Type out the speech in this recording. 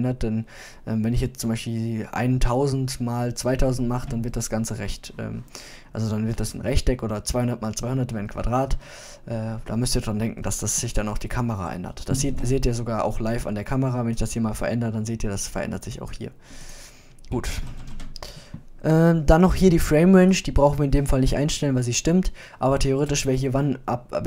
Denn wenn ich jetzt zum Beispiel 1000 mal 2000 mache, dann wird das Ganze also dann wird das ein Rechteck, oder 200 mal 200 wäre ein Quadrat. Da müsst ihr dran denken, dass das sich dann auch die Kamera ändert. Das seht ihr sogar auch live an der Kamera. Wenn ich das hier mal verändere, dann seht ihr, das verändert sich auch hier. Gut. Dann noch hier die Frame Range, die brauchen wir in dem Fall nicht einstellen, weil sie stimmt, aber theoretisch wäre hier, wann